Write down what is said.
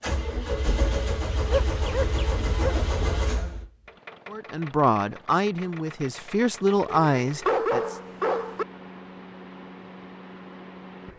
Short and Broad eyed him with his fierce little eyes that